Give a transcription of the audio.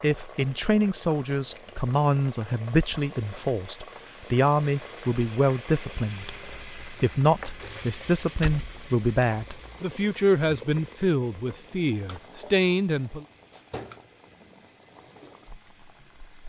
If, in training soldiers, commands are habitually enforced, the army will be well disciplined. If not, this discipline will be bad. The future has been filled with fear, stained and